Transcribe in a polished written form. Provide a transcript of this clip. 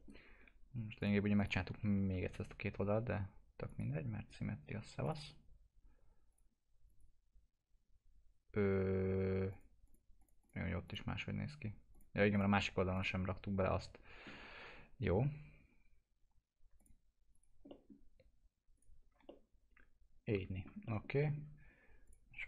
Most lényegében ugye megcsináltuk még egyszer ezt a két oldalt, de tök mindegy, mert szimmetria szevasz. Jó, ott is máshogy néz ki. Ja igen, mert a másik oldalon sem raktuk bele azt. Jó. Égyni. Oké. És